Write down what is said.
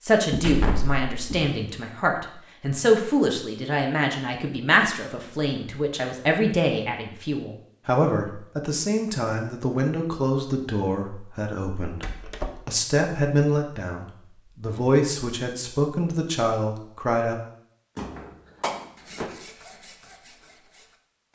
Such a dupe was my understanding to my heart, and so foolishly did I imagine I could be master of a flame to which I was every day adding fuel. However, at the same time that the window closed the door had opened. A step had been let down. The voice which had spoken to the child cried out,